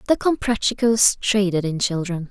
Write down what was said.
The Comprachicos traded in children.